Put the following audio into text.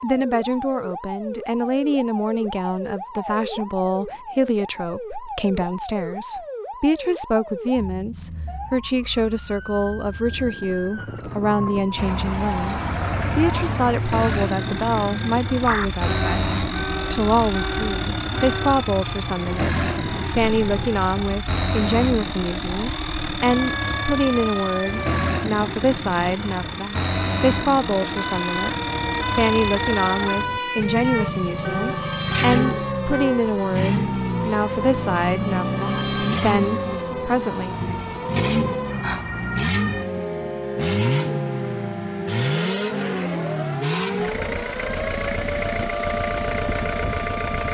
Then a bedroom door opened, and a lady in a morning gown of the fashionable heliotrope came downstairs. Beatrice spoke with vehemence. Her cheeks showed a circle of richer hue around the unchanging lens. Beatrice thought it probable that the bell might be rung without effect, till all was blue. They squabbled for some minutes, Fanny looking on with ingenuous amusement, and putting in a word, now for this side, now for that. They squabbled for some minutes, Fanny looking on with ingenuous amusement, and putting in a word, now for this side, now for that. Thence, presently,